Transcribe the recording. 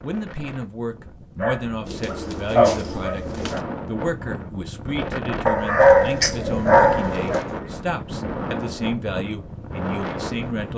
When the pain of work more than offsets the value of the product, the worker, who is free to determine the length of his own working day, stops at the same value and yields the same rental